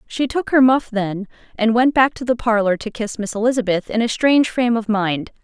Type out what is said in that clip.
She took her muff then, and went back to the parlor to kiss Miss Elizabeth in a strange frame of mind.